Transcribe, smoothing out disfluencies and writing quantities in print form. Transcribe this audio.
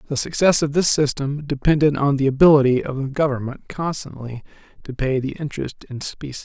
The success of this system depended on the ability of the government constantly to pay the interest in specie.